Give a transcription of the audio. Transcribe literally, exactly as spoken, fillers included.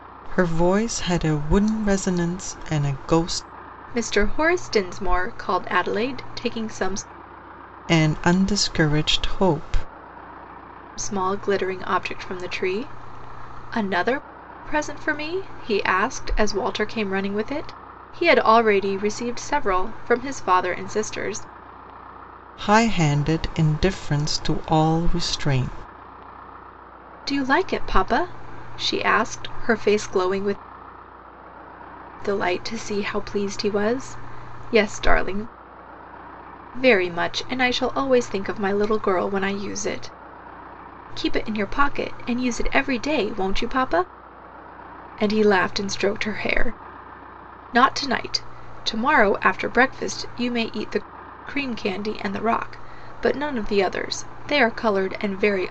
Her voice had a wooden resonance and a ghost. Mister Horace Dinsmore, called Adelaide, taking some an undiscouraged hope. Small glittering object from the tree. Another present for me? He asked as Walter came running with it. He had already received several from his father and sisters. High-handed indifference to all restraint. Do you like it, Papa? She asked, her face glowing with delight to see how pleased he was. Yes, darling, very much, and I shall always think of my little girl when I use it. Keep it in your pocket and use it every day, won't you, Papa? And he laughed and stroked her hair. Not tonight. Tomorrow after breakfast you may eat the cream candy and the rock, but none of the others. They are colored and very